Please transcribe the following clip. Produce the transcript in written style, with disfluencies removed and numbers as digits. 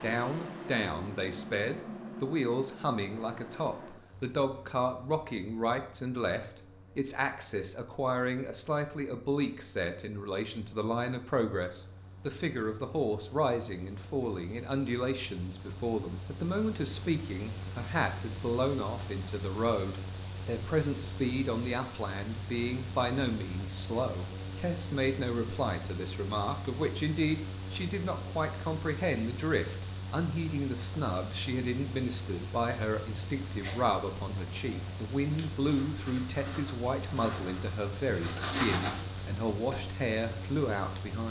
Down, down they sped, the wheels humming like a top, the dog-cart rocking right and left, its axis acquiring a slightly oblique set in relation to the line of progress, the figure of the horse rising and falling in undulations before them. At the moment of speaking, her hat had blown off into the road, their present speed on the upland being by no means slow. Tess made no reply to this remark, of which, indeed, she did not quite comprehend the drift, unheeding the snub she had administered by her instinctive rub upon her cheek. The wind blew through Tess's white muslin to her very skin, and her washed hair flew out behind.